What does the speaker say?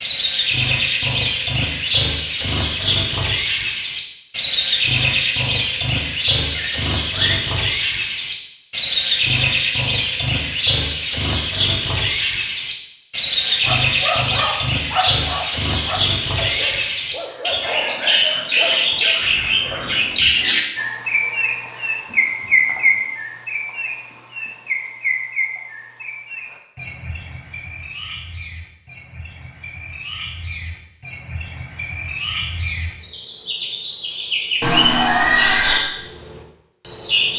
(no speech)